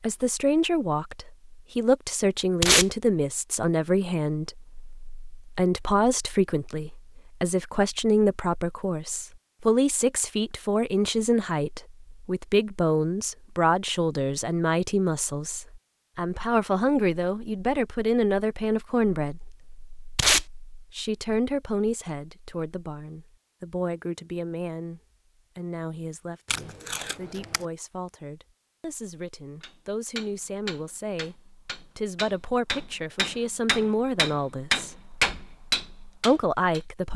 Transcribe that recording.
As the stranger walked, he looked searchingly into the mists on every hand, and paused frequently, as if questioning the proper course. Fully 6 feet 4 inches in height, with big bones, broad shoulders, and mighty muscles. "I'm powerful hungry, though. You'd better put in another pan of cornbread." She turned her pony's head toward the barn. The boy grew to be a man, and now he has left me. The deep voice faltered. "This is written, those who knew Sammy will say, 'tis but a poor picture, for she is something more than all this." Uncle Ike, the